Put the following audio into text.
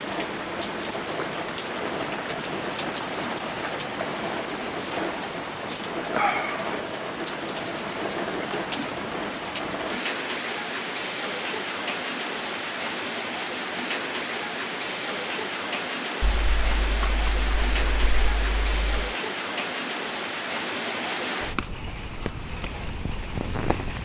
(no speech)